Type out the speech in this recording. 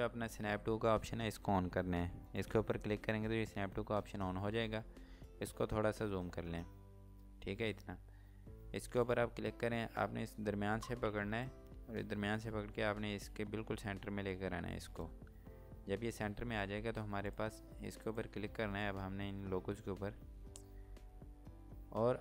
अपना snap to का option है, इसको ऑन करना है। इसके ऊपर क्लिक करेंगे तो ये स्नैप टू का ऑप्शन ऑन हो जाएगा। इसको थोड़ा सा जूम कर लें, ठीक है, इतना। इसके ऊपर आप क्लिक करें, आपने इस दरमियान से पकड़ना है और इस दरमियान से पकड़ के आपने इसके बिल्कुल सेंटर में लेकर आना है इसको। जब ये सेंटर में आ जाएगा तो हमारे पास इसके ऊपर क्लिक करना है। अब हमने इन लोगोज़ के ऊपर, और